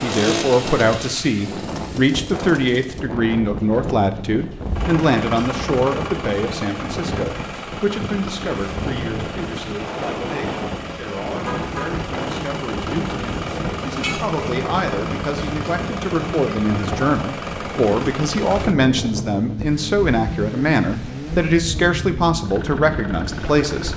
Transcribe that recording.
He therefore put out to sea, reached the 38th degree of north latitude, and landed on the shore of the Bay of San Francisco, which had been discovered 3 years previously by Babe. There are very few discoveries due to him. This is probably either because he neglected to record them in his journal, or because he often mentions them in so inaccurate a manner that it is scarcely possible to recognize the places.